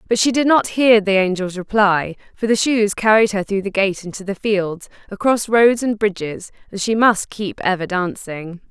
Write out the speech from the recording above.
But she did not hear the angel's reply, for the shoes carried her through the gate into the fields, across roads and bridges, and she must keep ever dancing.